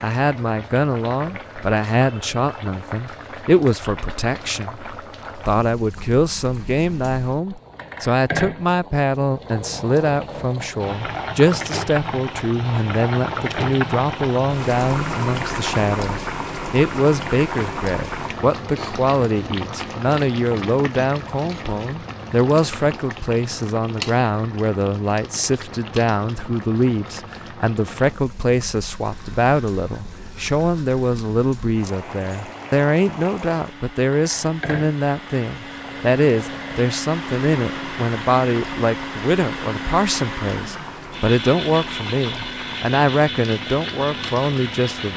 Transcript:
I had my gun along, but I hadn't shot nothing. It was for protection. Thought I would kill some game nigh home, so I took my paddle and slid out from shore, just a step or two, and then let the canoe drop along down amongst the shadows. It was baker's bread, what the quality eats, none of your low-down corn pone. There was freckled places on the ground where the light sifted down through the leaves, and the freckled places swapped about a little, showing there was a little breeze up there. There ain't no doubt but there is something in that thing. That is, there's something in it when a body like the widow or the parson prays. But it don't work for me, and I reckon it don't work for only just the